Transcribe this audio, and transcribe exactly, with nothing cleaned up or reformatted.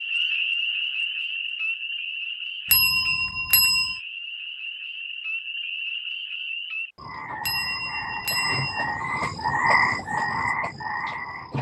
(no speech)